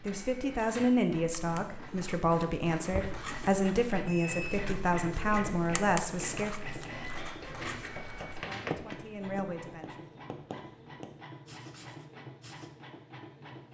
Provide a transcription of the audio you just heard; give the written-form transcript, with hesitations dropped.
"There's 50,000 in India stock," Mr. Balderby answered, as indifferently as if 50,000 pounds more or less was scarce 20 in railway debentures.